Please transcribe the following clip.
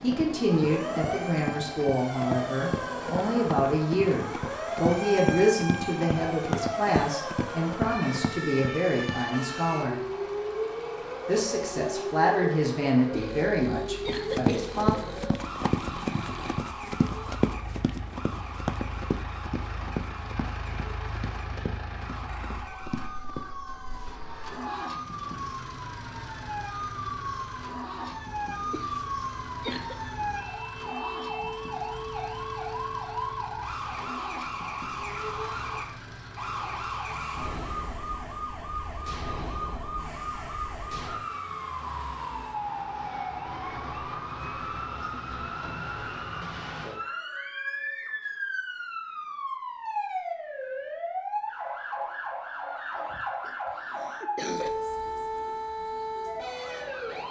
He continued at the grammar school, however, only about a year, though he had risen to the head of his class and promised to be a very fine scholar. This success flattered his vanity very much, but his father